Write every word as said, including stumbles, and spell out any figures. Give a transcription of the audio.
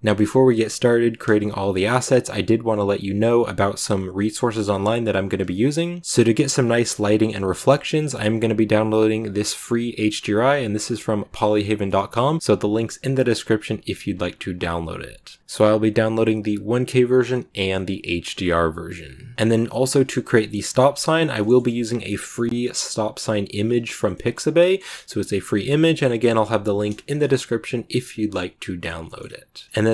Now before we get started creating all the assets, I did want to let you know about some resources online that I'm going to be using. So to get some nice lighting and reflections, I'm going to be downloading this free H D R I, and this is from polyhaven dot com. So the link's in the description if you'd like to download it. So I'll be downloading the one K version and the H D R version. And then also to create the stop sign, I will be using a free stop sign image from Pixabay. So it's a free image, and again, I'll have the link in the description if you'd like to download it. And then